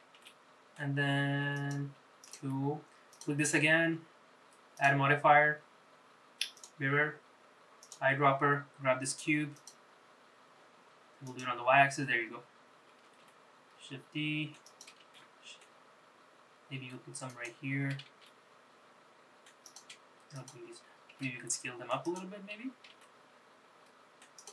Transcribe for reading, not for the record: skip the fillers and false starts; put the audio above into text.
and then to click this again, add a modifier, mirror, eyedropper, grab this cube, we'll do it on the y-axis, there you go. Shift D, maybe we'll put some right here. Maybe you can scale them up a little bit, maybe.